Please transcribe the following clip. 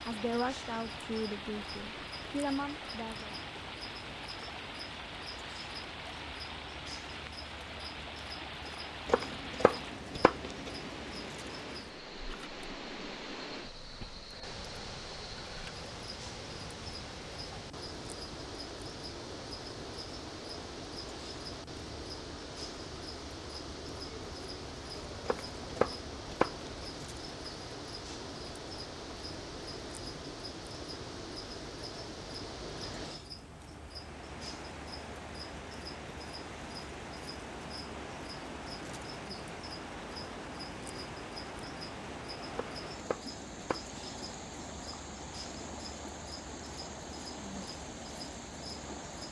as they rushed out through the gateway. Philemon Dazzle.